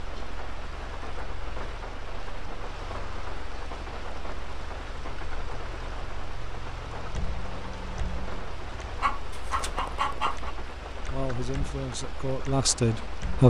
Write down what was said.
While his influence at court lasted,